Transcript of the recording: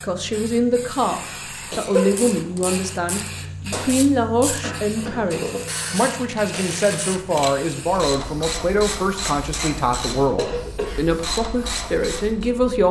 because she was in the car, the only woman, you understand, between La Roche and Paris. Much which has been said so far is borrowed from what Plato first consciously taught the world. In a proper spirit, and give us your